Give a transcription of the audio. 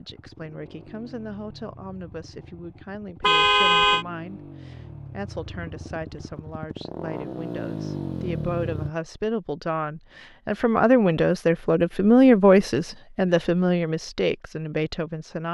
explained Ricky. Comes in the hotel omnibus if you would kindly pay $1 for mine. Ansel turned aside to some large lighted windows, the abode of a hospitable dawn, and from other windows there floated familiar voices and the familiar mistakes in a Beethoven sonata.